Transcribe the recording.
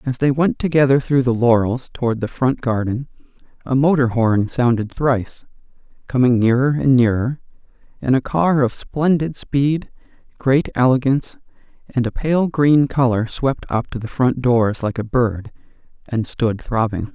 As they went together through the laurels toward the front garden, a motor horn sounded thrice, coming nearer and nearer, and a car of splendid speed, great elegance, and a pale green color swept up to the front doors like a bird, and stood throbbing.